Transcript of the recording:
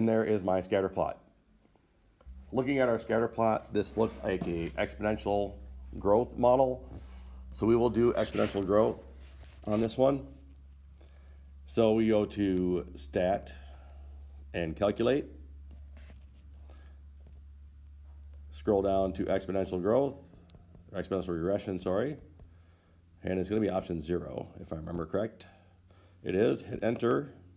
And there is my scatter plot. Looking at our scatter plot, this looks like an exponential growth model. So we will do exponential growth on this one. So we go to Stat and Calculate. Scroll down to exponential growth, exponential regression, sorry. And it's going to be option 0, if I remember correct. It is. Hit Enter.